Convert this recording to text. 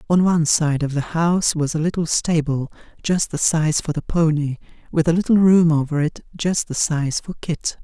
On one side of the house was a little stable, just the size for the pony, with a little room over it, just the size for Kit.